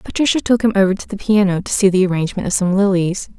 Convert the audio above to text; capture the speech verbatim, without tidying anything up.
Patricia took him over to the piano to see the arrangement of some lilies.